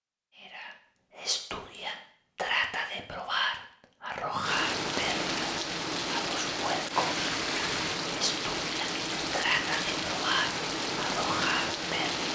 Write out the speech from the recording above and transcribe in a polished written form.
Mira, estudia, trata de probar, arrojar perlas a los huecos. Estudia, trata de probar, arrojar perlas.